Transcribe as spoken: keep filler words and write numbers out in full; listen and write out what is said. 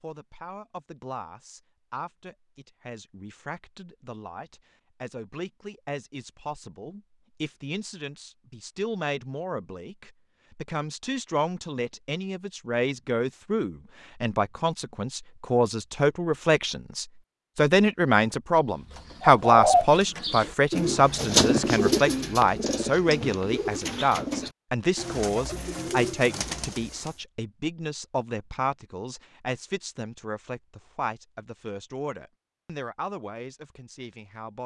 for the power of the glass after it has refracted the light as obliquely as is possible, if the incidence be still made more oblique, becomes too strong to let any of its rays go through, and by consequence causes total reflections. So then it remains a problem, how glass polished by fretting substances can reflect light so regularly as it does, and this cause I take to be such a bigness of their particles as fits them to reflect the white of the first order. And there are other ways of conceiving how